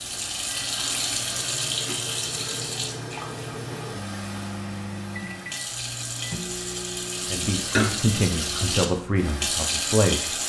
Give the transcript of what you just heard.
And these things continue until the freedom of the slave.